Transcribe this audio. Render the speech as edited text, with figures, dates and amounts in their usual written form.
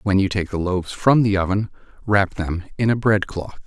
When you take the loaves from the oven, wrap them in a bread cloth.